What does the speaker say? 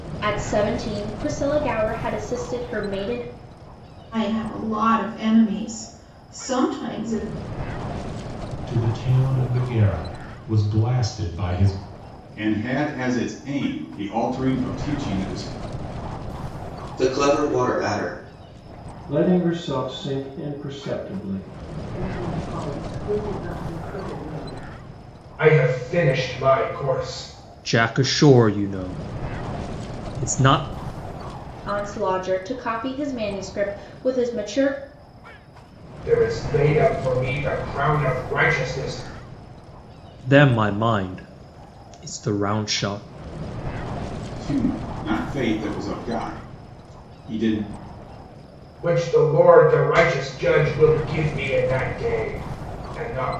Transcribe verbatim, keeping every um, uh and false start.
At seventeen, Priscilla Gower had assisted her maiden. I have a lot of enemies. Sometimes it... To the town of Megara was blasted by his... and had as its aim the altering of teaching that was... The clever water adder. Letting herself sink imperceptibly. I have finished my course. Jack ashore, you know. It's not... Aunt's lodger to copy his manuscript with his mature... There is laid up for me the crown of righteousness. Then my mind. It's the round shot. Human, not faith that was of God. He didn't... Which the Lord, the righteous judge, will give me in that day, and not